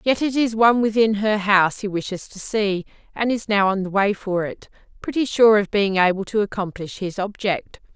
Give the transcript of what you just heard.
Yet it is one within her house he wishes to see, and is now on the way for it, pretty sure of being able to accomplish his object.